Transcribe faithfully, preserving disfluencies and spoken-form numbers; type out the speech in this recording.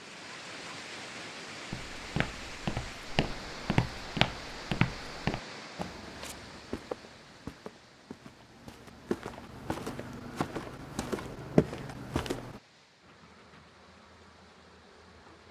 (no speech)